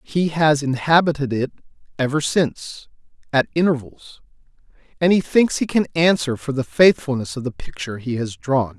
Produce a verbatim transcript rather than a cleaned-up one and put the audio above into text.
He has inhabited it ever since, at intervals, and he thinks he can answer for the faithfulness of the picture he has drawn.